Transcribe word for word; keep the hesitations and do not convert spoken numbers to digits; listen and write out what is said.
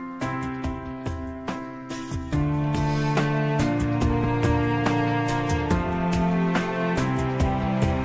(no speech)